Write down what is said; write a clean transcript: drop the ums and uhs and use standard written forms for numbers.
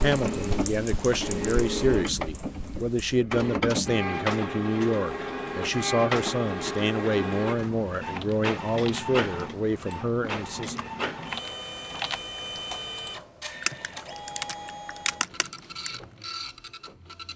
Hamilton began to question very seriously whether she had done the best thing in coming to New York, as she saw her son staying away more and more and growing always further away from her and his sister.